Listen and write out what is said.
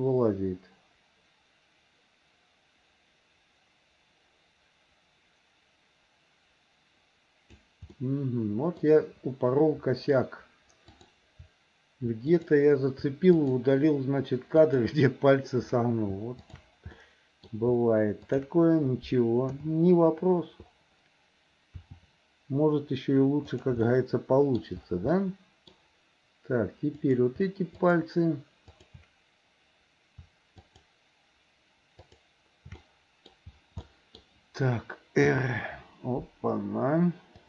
вылазит. Вот я упорол косяк. Где-то я зацепил и удалил, значит, кадр, где пальцы согнул. Вот. Бывает такое, ничего, не вопрос. Может еще и лучше, как говорится, получится, да? Так, теперь вот эти пальцы. Так, R. Опа-на.